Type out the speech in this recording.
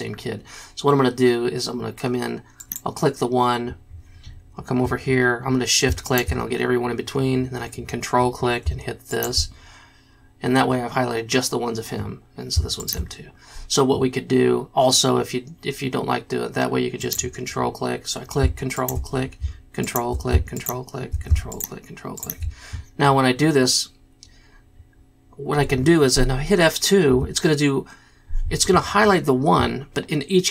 same kid. So what I'm going to do is I'm going to come in, I'll click the one, I'll come over here, I'm going to shift click and I'll get everyone in between, and then I can control click and hit this, and that way I've highlighted just the ones of him, and so this one's him too. So what we could do also, if you don't like to do it that way, you could just do control click. So I click, control click, control click, control click, control click, control click. Now when I do this, what I can do is, and I hit F2, it's going to highlight the one, but in each